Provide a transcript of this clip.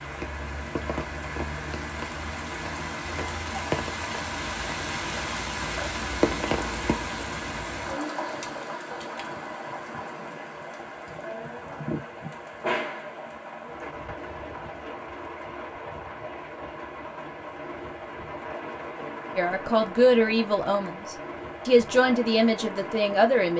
Are called good or evil omens. He has joined to the image of the thing other images